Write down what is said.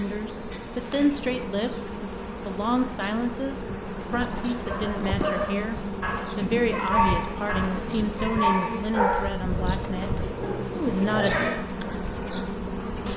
The thin straight lips, the long silences, the front piece that didn't match her hair, the very obvious parting that seemed sewn in with linen thread on black net. It was not as